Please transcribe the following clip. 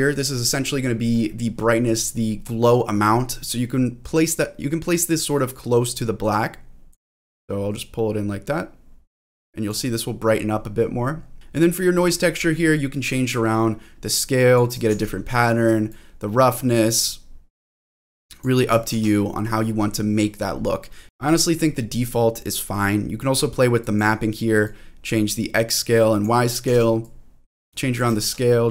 Here, this is essentially going to be the brightness, the glow amount. So you can place that, you can place this sort of close to the black. So I'll just pull it in like that, and you'll see this will brighten up a bit more. And then for your noise texture here, you can change around the scale to get a different pattern, the roughness, really up to you on how you want to make that look. I honestly think the default is fine. You can also play with the mapping here, change the X scale and Y scale, change around the scale.